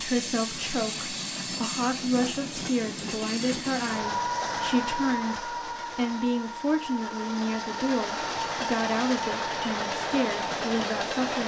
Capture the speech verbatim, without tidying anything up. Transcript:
herself choke. A hot rush of tears blinded her eyes. She turned, and being fortunately near the door, got out of it, and, scared, without suffering